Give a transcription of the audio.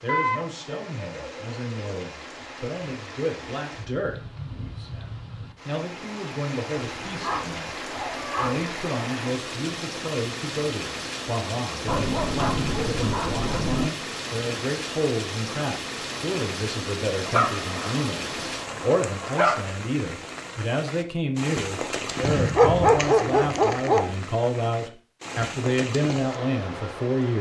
There is no stone here, as in road, but only good black dirt, he said. Now the king was going to hold a feast tonight, and each put on his most beautiful clothes to go to it, while Rock was in the block of mine, there are great holes and cracks. Surely this is a better country than Greenland, or than Iceland either. But as they came nearer, Eric all at once laughed loudly and called out, after they had been in that land for 4 years,